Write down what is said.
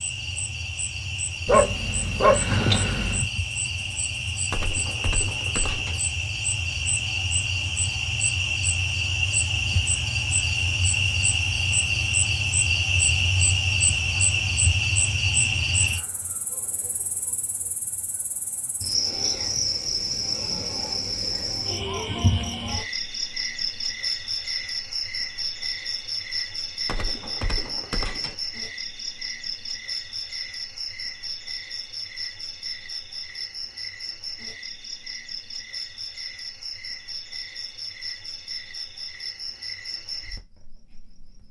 (no speech)